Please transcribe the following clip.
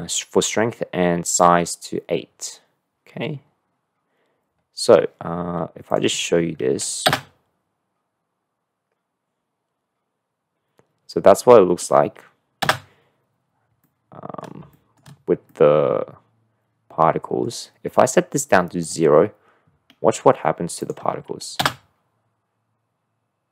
for strength and size to 8. Okay, so if I just show you this, so that's what it looks like with the particles. If I set this down to 0, watch what happens to the particles.